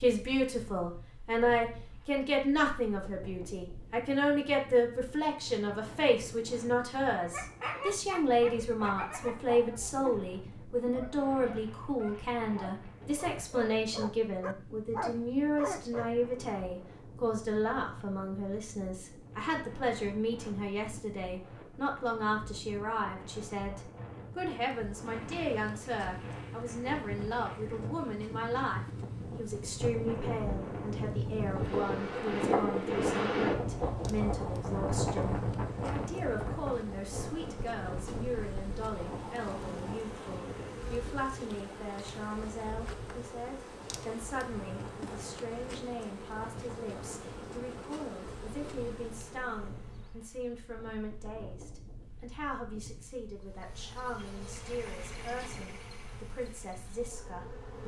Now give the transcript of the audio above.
She's beautiful, and I can get nothing of her beauty. I can only get the reflection of a face which is not hers." This young lady's remarks were flavoured solely with an adorably cool candour. This explanation, given with the demurest naivete, caused a laugh among her listeners. "I had the pleasure of meeting her yesterday, not long after she arrived," she said. "Good heavens, my dear young sir, I was never in love with a woman in my life." He was extremely pale, and had the air of one who has gone through some great mental exhaustion. The idea of calling those sweet girls, Muriel and Dolly, elder and youthful. "You flatter me, fair Charmazel," he said. Then suddenly, as the strange name passed his lips, he recoiled as if he had been stung, and seemed for a moment dazed. "And how have you succeeded with that charming, mysterious person, the Princess Ziska?"